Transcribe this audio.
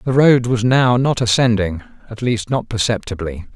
The road was now not ascending, at least not perceptibly.